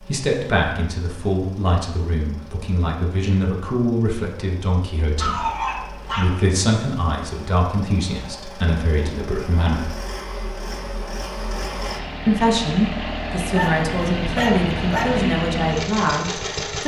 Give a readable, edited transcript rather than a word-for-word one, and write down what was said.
He stepped back into the full light of the room, looking like the vision of a cool, reflective Don Quixote, with the sunken eyes of a dark enthusiast and a very deliberate manner. Confession, the sooner I told him clearly the conclusion at which I had arrived,